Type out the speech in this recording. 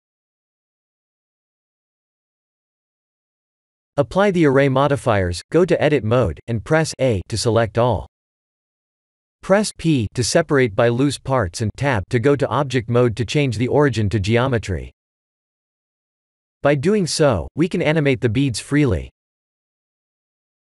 Apply the array modifiers, go to Edit Mode, and press A to select all. Press P to separate by loose parts and Tab to go to Object Mode to change the origin to geometry. By doing so, we can animate the beads freely.